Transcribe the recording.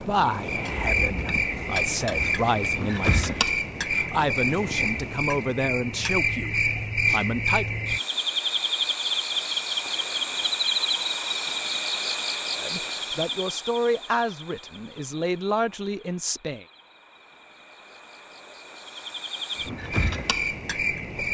By heaven, I said, rising in my seat. I've a notion to come over there and choke you. I'm entitled. That your story as written is laid largely in Spain.